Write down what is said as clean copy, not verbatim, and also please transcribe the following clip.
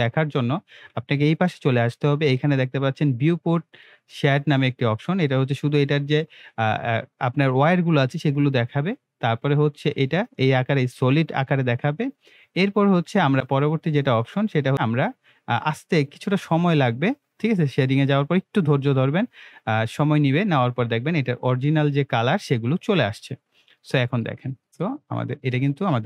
দেখার জন্য আপনাকে এই পাশে চলে আসতে হবে। এখানে দেখতে পাচ্ছেন ভিউপোর্ট শ্যাড নামে একটি অপশন। এটা হচ্ছে শুধু এটার যে আ আ আপনার ওয়্যারগুলো আছে সেগুলো দেখাবে। তারপরে হচ্ছে এটা এই আকারে সলিড আকারে দেখাবে। এরপর হচ্ছে আমরা পরবর্তী যেটা অপশন সেটা আমরা আসতে কিছুটা সময় লাগবে। ঠিক আছে? শেডিং এ যাওয়ার পর একটু ধৈর্য ধরবেন। সময় নিবে। নেওয়ার পর দেখবেন এটার অরিজিনাল যে কালার সেগুলো চলে আসছে। সো এখন দেখেন। সো আমাদের এটা কিন্তু আমাদের